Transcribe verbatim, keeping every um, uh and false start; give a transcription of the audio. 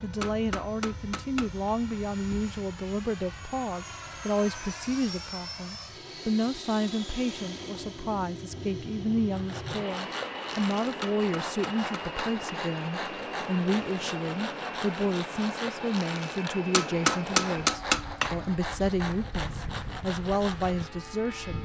The delay had already continued long beyond the usual deliberative pause that always preceded a conference, but no sign of impatience or surprise escaped even the youngest boy. A knot of warriors soon took the place of them, and, reissuing, they bore the senseless remains into the adjacent woods, where, in besetting Uncas, as well as by his desertion.